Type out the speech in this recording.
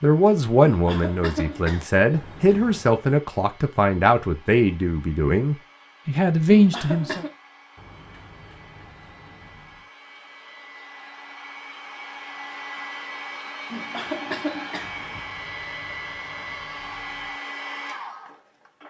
There was one woman, Nosey Flynn said, hid herself in a clock to find out what they do be doing. He had avenged himself.